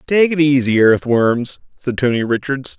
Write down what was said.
"Take it easy, earthworms," said Tony Richards.